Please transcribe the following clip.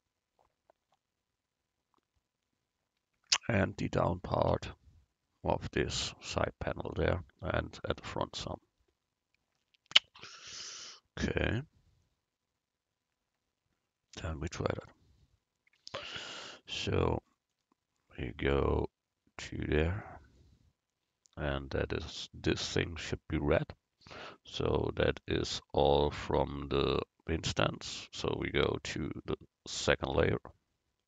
and the down part of this side panel there, and at the front some. Okay, then we try that. So we go to there, and that is, this thing should be red. So that is all from the instance. So we go to the second layer,